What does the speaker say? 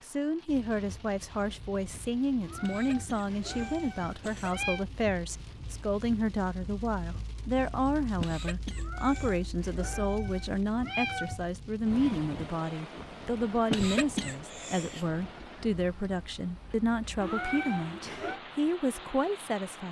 Soon he heard his wife's harsh voice singing its morning song, and she went about her household affairs, scolding her daughter the while. There are, however, operations of the soul which are not exercised through the medium of the body, though the body ministers, as it were, to their production. Did not trouble Peter much. He was quite satisfied